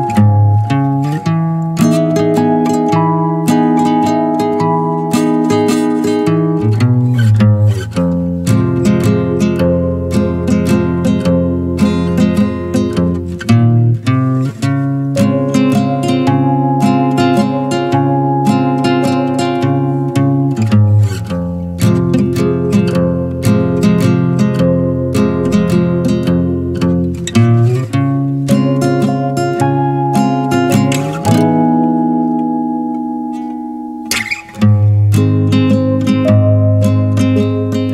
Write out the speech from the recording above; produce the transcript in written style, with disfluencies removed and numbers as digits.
(no speech)